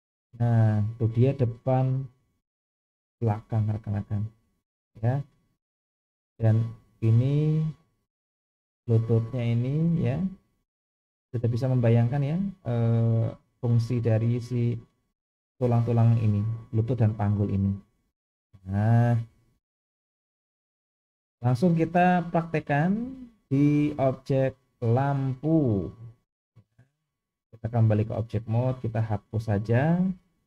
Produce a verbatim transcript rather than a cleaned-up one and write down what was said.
Nah, itu dia depan belakang rekan-rekan ya. Dan ini Bluetoothnya ini ya, sudah bisa membayangkan ya eh, fungsi dari si tulang-tulang ini, Bluetooth dan panggul ini. Nah, langsung kita praktekkan di objek lampu. Kita kembali ke objek mode, kita hapus saja